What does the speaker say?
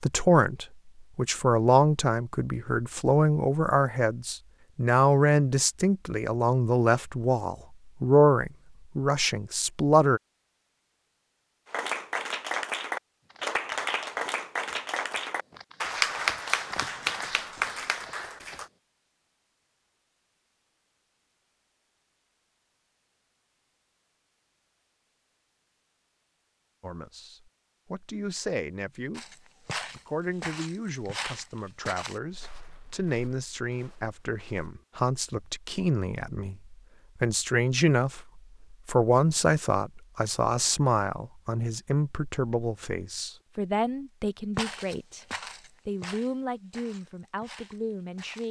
The torrent, which for a long time could be heard flowing over our heads, now ran distinctly along the left wall, roaring, rushing, spluttering. Enormous. What do you say, nephew? According to the usual custom of travelers, to name the stream after him. Hans looked keenly at me, and strange enough, for once I thought I saw a smile on his imperturbable face. For then they can be great. They loom like doom from out the gloom and shriek.